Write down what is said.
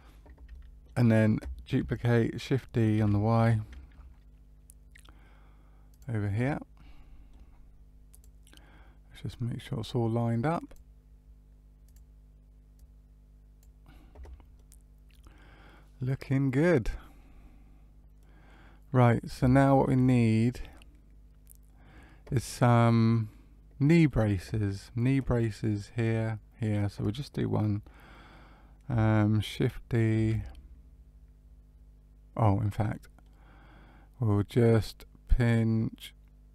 and then duplicate, Shift D on the Y over here. Let's just make sure it's all lined up. Looking good. Right, so now what we need is some knee braces. Knee braces here, here. So we'll just do one. Shift D. Oh, in fact, we'll just pinch